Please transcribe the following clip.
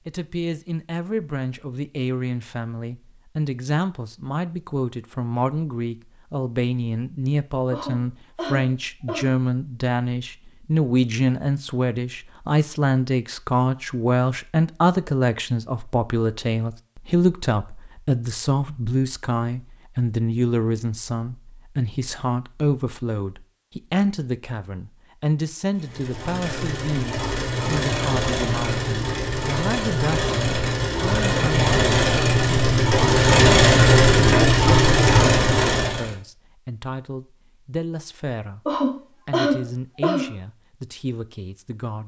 It appears in every branch of the Aryan family, and examples might be quoted from modern Greek, Albanian, Neapolitan, French, German, Danish, Norwegian and Swedish, Icelandic, Scotch, Welsh, and other collections of popular tales. He looked up at the soft blue sky and the newly risen sun, and his heart overflowed. He entered the cavern and descended to the palace of Venus in the heart of the mountain. And like the Dutchman, entitled Della Sfera, and it is in Asia that he locates the god